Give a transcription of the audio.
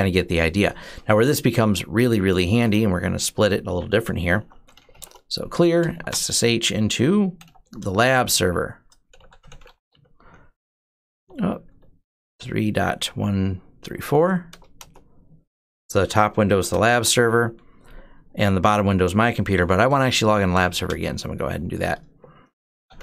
kind of get the idea. Now where this becomes really, really handy, and we're going to split it a little different here. So clear SSH into the lab server. 3.134. So the top window is the lab server, and the bottom window is my computer, but I want to actually log in lab server again, so I'm going to go ahead and do that.